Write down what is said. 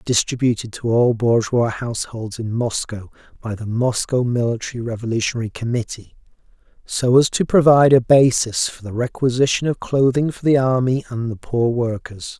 distributed to all bourgeois households in Moscow by the Moscow Military Revolutionary Committee, so as to provide a basis for the requisition of clothing for the army and the poor workers.